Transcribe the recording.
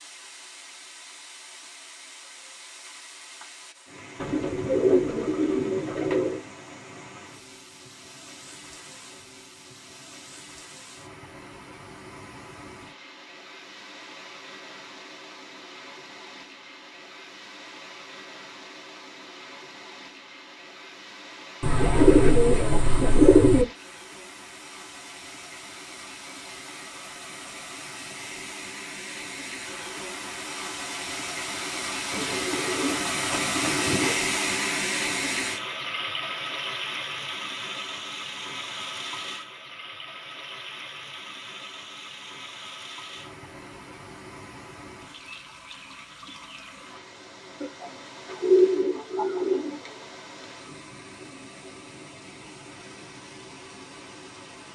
(no speech)